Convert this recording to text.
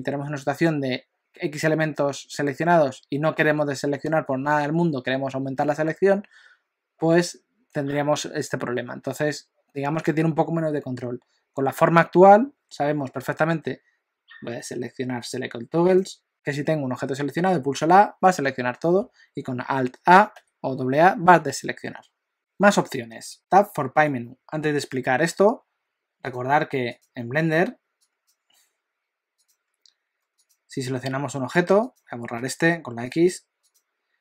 tenemos una situación de X elementos seleccionados y no queremos deseleccionar por nada del mundo, queremos aumentar la selección, pues tendríamos este problema. Entonces, digamos que tiene un poco menos de control. Con la forma actual, sabemos perfectamente, voy a seleccionar Select All Toggles, que si tengo un objeto seleccionado y pulso la A, va a seleccionar todo, y con Alt A o AA va a deseleccionar. Más opciones. Tab for Pie Menu. Antes de explicar esto, recordar que en Blender, si seleccionamos un objeto, voy a borrar este con la X,